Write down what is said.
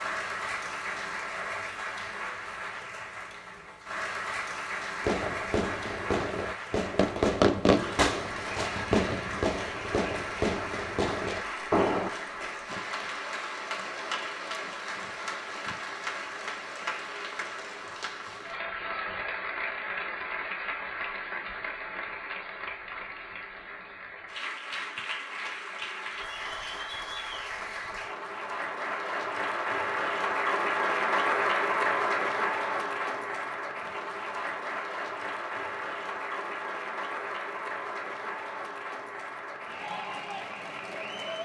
(no speech)